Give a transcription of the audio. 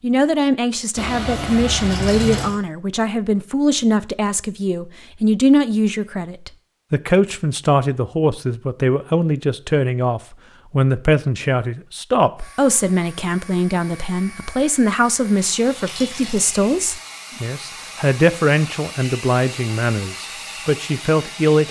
You know that I am anxious to have that commission of Lady of Honor, which I have been foolish enough to ask of you, and you do not use your credit. The coachman started the horses, but they were only just turning off when the peasant shouted, "Stop!" "Oh," said Manicamp, laying down the pen, "a place in the house of Monsieur for 50 pistoles?" Yes, her deferential and obliging manners, but she felt ill at